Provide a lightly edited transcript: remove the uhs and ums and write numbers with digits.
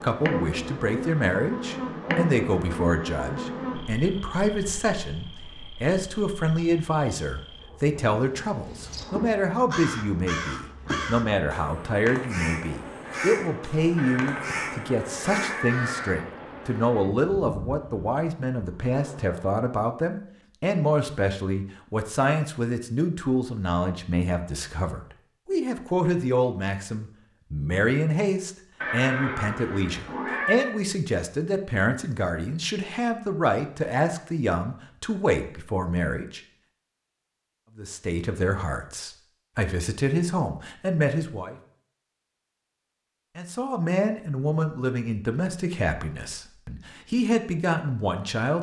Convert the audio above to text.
couple wish to break their marriage, and they go before a judge, and in private session, as to a friendly advisor, they tell their troubles. No matter how busy you may be, no matter how tired you may be, it will pay you to get such things straight, to know a little of what the wise men of the past have thought about them, and more especially, what science with its new tools of knowledge may have discovered. We have quoted the old maxim, marry in haste and repent at leisure. And we suggested that parents and guardians should have the right to ask the young to wait before marriage of the state of their hearts. I visited his home and met his wife and saw a man and a woman living in domestic happiness. He had begotten one child